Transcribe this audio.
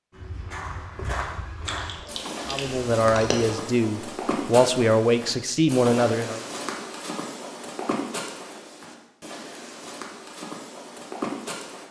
Probable that our ideas do, whilst we are awake, succeed one another.